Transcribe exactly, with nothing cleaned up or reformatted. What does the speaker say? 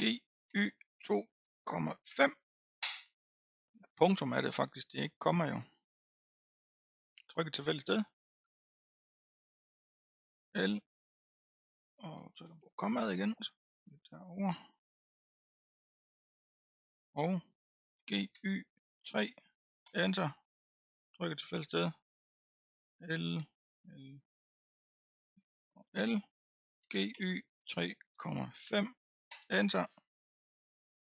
G Y to komma fem. Punktum er det faktisk, det er ikke komma jo. Tryk et tilfældigt sted. L. Og så på kommaet igen. Så derovre. Og G Y tre. Enter. Tryk et tilfældigt sted. L. L. Og L. G Y tre komma fem. Enter.